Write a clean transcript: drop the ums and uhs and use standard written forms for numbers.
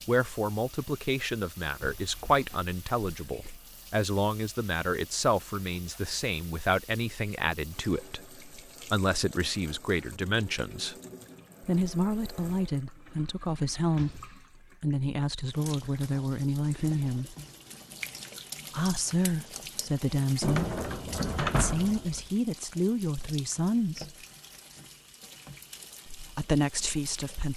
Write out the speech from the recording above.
wherefore multiplication of matter is quite unintelligible, as long as the matter itself remains the same without anything added to it, unless it receives greater dimensions. Then his varlet alighted and took off his helm, and then he asked his lord whether there were any life in him. "Ah, sir," said the damsel, "that same is he that slew your 3 sons." At the next feast of Pentecost,